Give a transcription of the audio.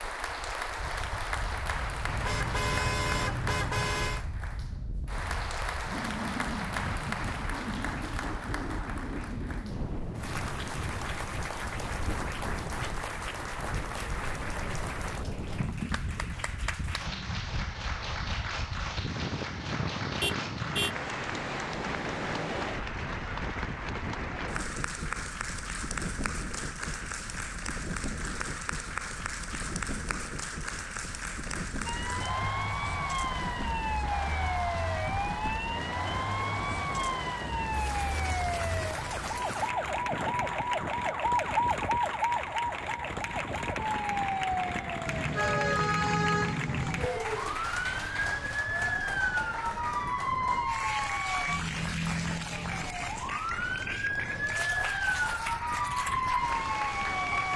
(no speech)